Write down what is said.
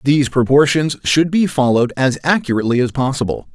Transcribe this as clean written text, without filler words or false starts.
These proportions should be followed as accurately as possible.